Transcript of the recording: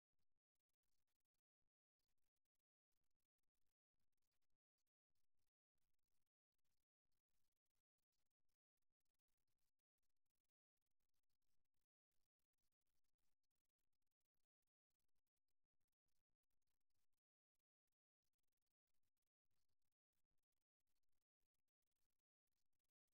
(no speech)